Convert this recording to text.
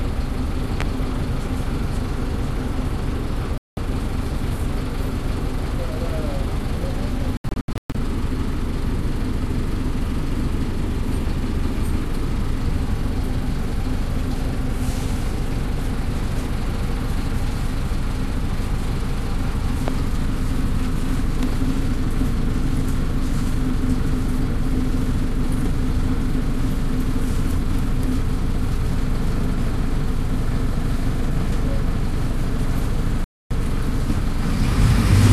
(no speech)